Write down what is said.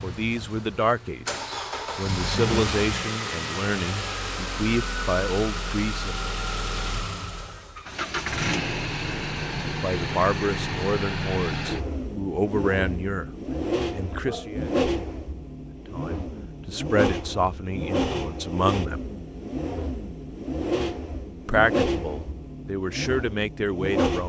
For these were the Dark Ages, when the civilization and learning bequeathed by old Greece by the barbarous northern hordes who overran Europe, and Christianity had time to spread its softening influence among them. Practicable, they were sure to make their way to Rome.